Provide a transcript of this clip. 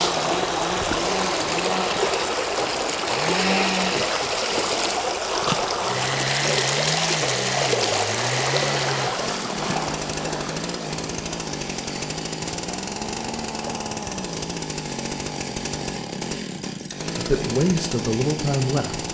A bit waste of the little time left